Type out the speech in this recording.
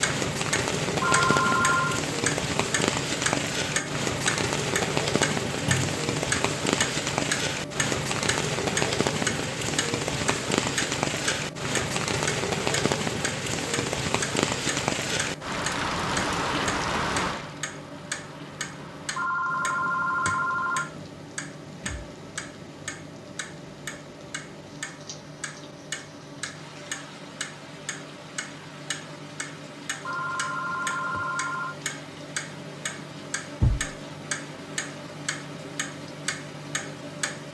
(no speech)